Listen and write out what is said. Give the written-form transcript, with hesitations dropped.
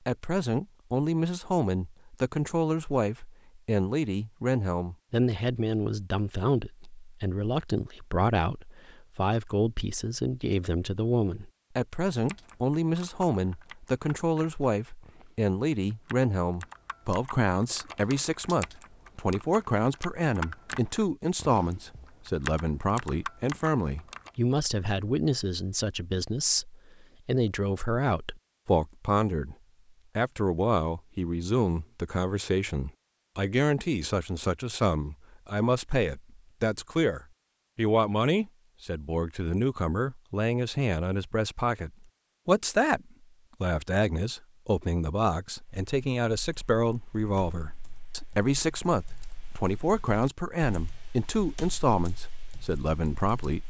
At present only Mrs. Homan, the controller's wife, and Lady Rehnhjelm." Then the headman was dumbfounded, and reluctantly brought out 5 gold pieces and gave them to the woman. "At present only Mrs. Homan, the controller's wife, and Lady Rehnhjelm." 12 crowns every 6 months, 24 crowns per annum, in 2 installments," said Levin promptly and firmly. "You must have had witnesses in such a business, and they drove her out." Falk pondered. After a while he resumed the conversation. "I guarantee such and such a sum. I must pay it. That's clear." "You want money?" said Borg to the newcomer, laying his hand on his breast pocket. "What's that?" laughed Agnes, opening the box and taking out a 6-barrelled revolver. "Every 6 months, 24 crowns per annum, in 2 installments," said Levin promptly